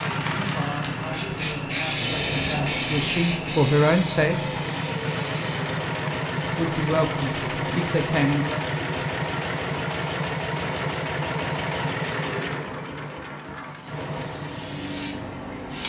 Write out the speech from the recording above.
wishing for her own sake, would be welcome if they came in love.